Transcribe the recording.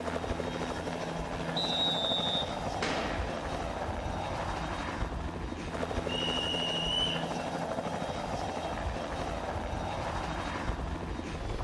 (no speech)